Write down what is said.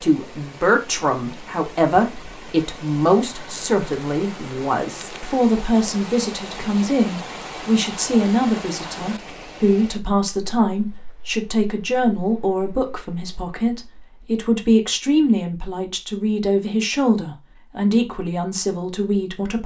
To Bertram, however, it most certainly was. Before the person visited comes in, we should see another visitor, who, to pass the time, should take a journal or a book from his pocket. It would be extremely impolite to read over his shoulder, and equally uncivil to read what a